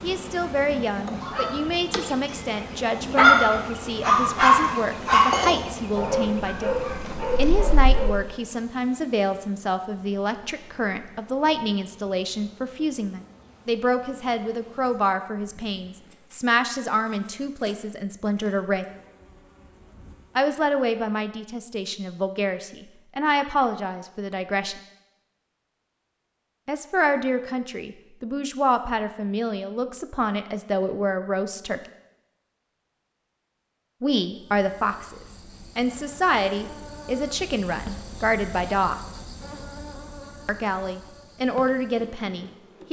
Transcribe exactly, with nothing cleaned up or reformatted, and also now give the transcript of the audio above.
He is still very young, but you may to some extent judge from the delicacy of his present work of the heights he will attain by day. In his night work he sometimes avails himself of the electric current of the lighting installation for fusing them. They broke his head with a crowbar for his pains, smashed his arm in two places, and splintered a rib. I was led away by my detestation of vulgarity, and I apologize for the digression. As for our dear country, the bourgeois paterfamilias looks upon it as though it were a roast turkey. We are the foxes, and society is a chicken run guarded by dogs. Dark alley, in order to get a penny,